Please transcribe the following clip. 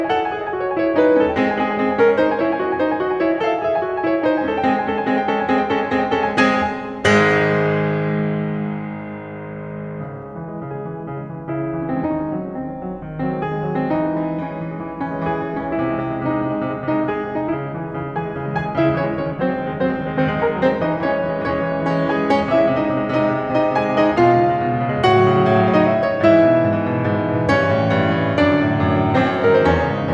(no speech)